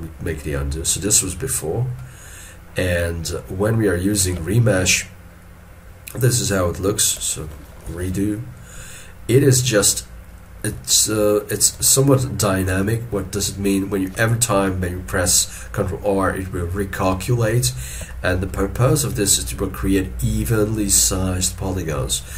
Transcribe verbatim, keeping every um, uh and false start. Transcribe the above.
make the undo. So this was before, and when we are using remesh, this is how it looks. So redo, it is just it's uh, it's somewhat dynamic. What does it mean? When you every time when you press Control R, it will recalculate, and the purpose of this is to create evenly sized polygons.